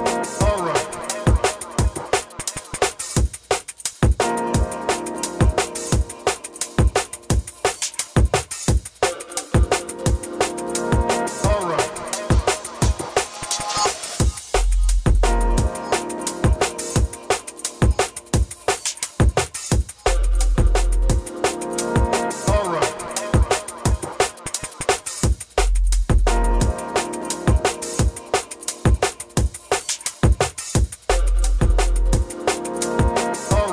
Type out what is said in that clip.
(no speech)